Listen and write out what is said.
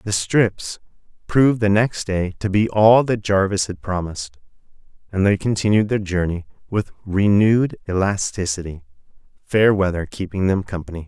The strips proved the next day to be all that Jarvis had promised, and they continued their journey with renewed elasticity, fair weather keeping them company.